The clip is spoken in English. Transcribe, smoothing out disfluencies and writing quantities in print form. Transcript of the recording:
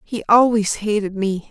He always hated me.